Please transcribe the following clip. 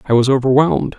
I was overwhelmed.